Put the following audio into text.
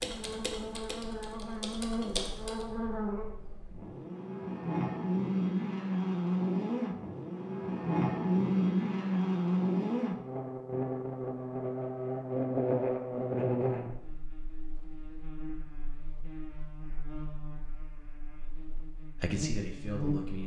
I can see that he failed to look me